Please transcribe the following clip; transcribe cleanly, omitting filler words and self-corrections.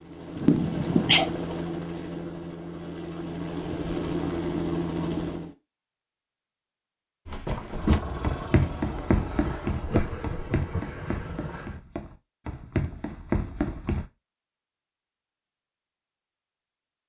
(no speech)